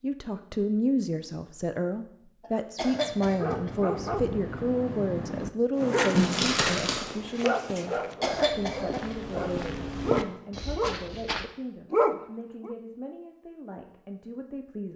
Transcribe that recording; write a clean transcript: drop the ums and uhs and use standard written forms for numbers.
"You talk to amuse yourself," said Earl. That sweet smiling voice fit your cruel words as little as they increased the executioner's soul, cutting and parting the right to the kingdom, making it as many as they like and do what they please